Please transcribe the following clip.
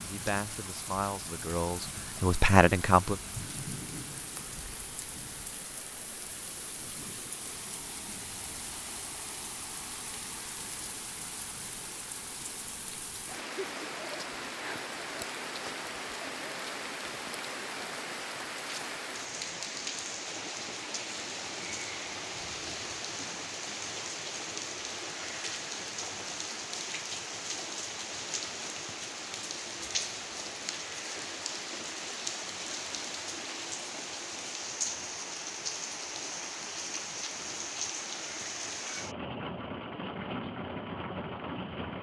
He basked in the smiles of the girls and was patted and complimented.